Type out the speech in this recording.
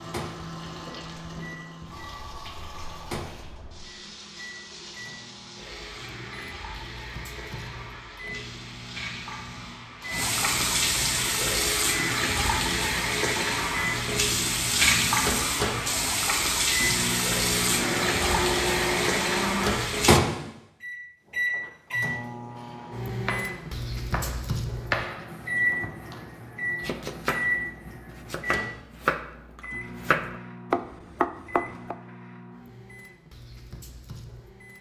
(no speech)